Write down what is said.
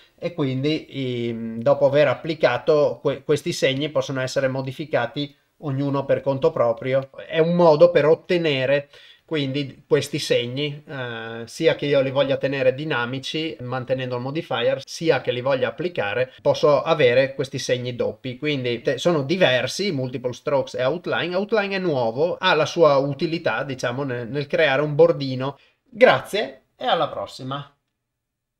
e quindi dopo aver applicato questi segni possono essere modificati ognuno per conto proprio. È un modo per ottenere quindi questi segni, sia che io li voglia tenere dinamici mantenendo il modifier, sia che li voglia applicare, posso avere questi segni doppi. Quindi sono diversi, multiple strokes e outline. Outline è nuovo, ha la sua utilità, diciamo, nel creare un bordino. Grazie e alla prossima!